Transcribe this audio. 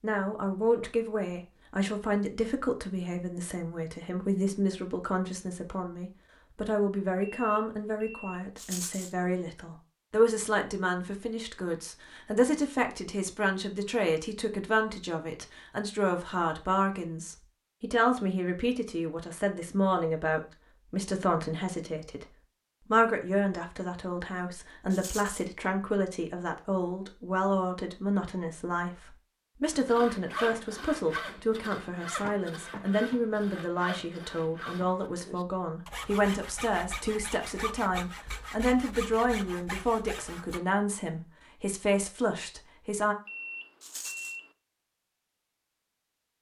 Now I won't give way. I shall find it difficult to behave in the same way to him with this miserable consciousness upon me, but I will be very calm and very quiet and say very little." There was a slight demand for finished goods, and as it affected his branch of the trade, he took advantage of it and drove hard bargains. "He tells me he repeated to you what I said this morning about—" Mr. Thornton hesitated. Margaret yearned after that old house and the placid tranquillity of that old, well-ordered, monotonous life. Mr. Thornton at first was puzzled to account for her silence, and then he remembered the lie she had told and all that was foregone. He went upstairs 2 steps at a time and entered the drawing-room before Dixon could announce him, his face flushed, his eyes